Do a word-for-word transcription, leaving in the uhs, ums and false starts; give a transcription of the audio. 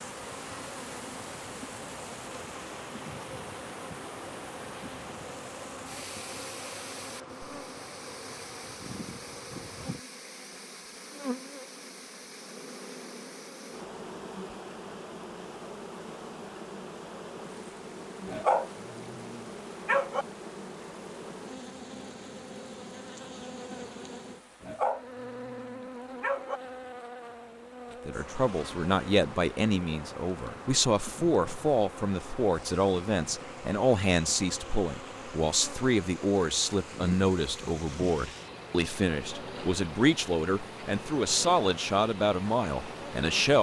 That our troubles were not yet by any means over. We saw four fall from the thwarts at all events, and all hands ceased pulling, whilst three of the oars slipped unnoticed overboard. We finished, was a breech loader, and threw a solid shot about a mile, and a shell